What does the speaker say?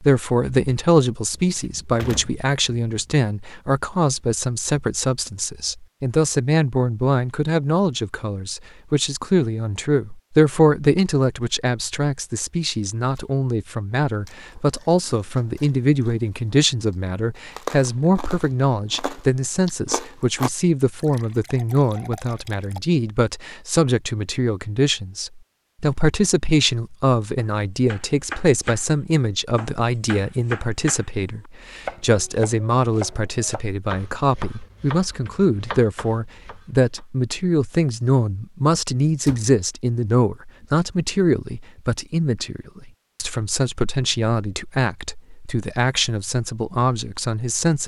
Therefore, the intelligible species by which we actually understand are caused by some separate substances, and thus a man born blind could have knowledge of colors, which is clearly untrue. Therefore, the intellect which abstracts the species not only from matter, but also from the individuating conditions of matter, has more perfect knowledge than the senses, which receive the form of the thing known without matter indeed, but subject to material conditions. Now, participation of an idea takes place by some image of the idea in the participator, just as a model is participated by a copy. We must conclude, therefore, that material things known must needs exist in the knower, not materially, but immaterially. From such potentiality to act, to the action of sensible objects on his senses,